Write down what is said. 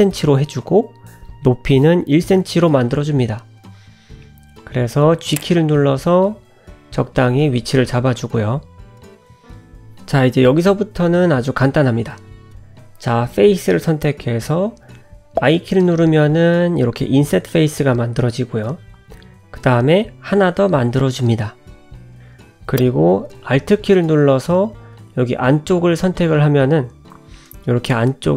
10cm로 해주고 높이는 1cm로 만들어줍니다. 그래서 G키를 눌러서 적당히 위치를 잡아주고요. 자, 이제 여기서부터는 아주 간단합니다. 자, 페이스를 선택해서 I키를 누르면은 이렇게 인셋 페이스가 만들어지고요. 그 다음에 하나 더 만들어줍니다. 그리고 Alt키를 눌러서 여기 안쪽을 선택을 하면은 이렇게 안쪽